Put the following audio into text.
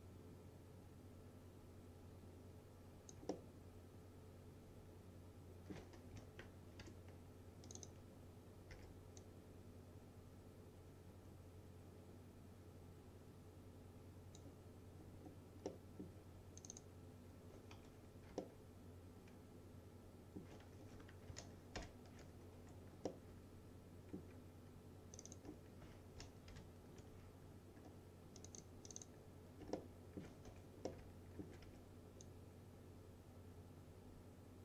(no speech)